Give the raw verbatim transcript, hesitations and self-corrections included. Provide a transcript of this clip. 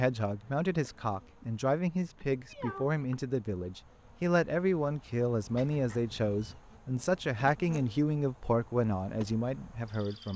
Hedgehog mounted his cock, and driving his pigs before him into the village, he let every one kill as many as they chose, and such a hacking and hewing of pork went on as you might have heard from